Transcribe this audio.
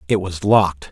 It was locked.